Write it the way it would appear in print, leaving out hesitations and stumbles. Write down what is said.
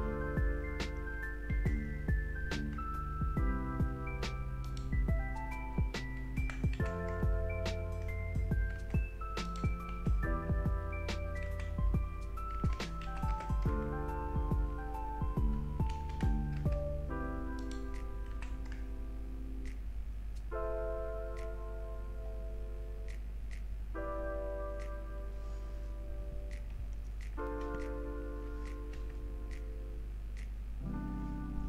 (no speech)